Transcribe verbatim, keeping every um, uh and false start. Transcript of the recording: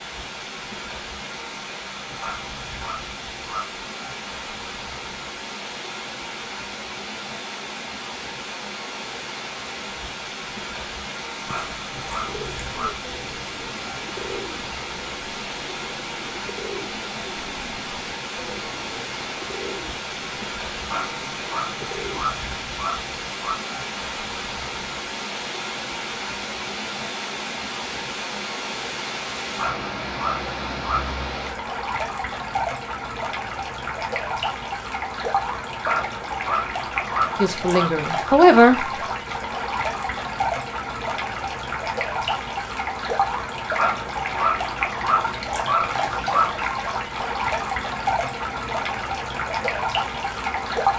Useful lingering. However,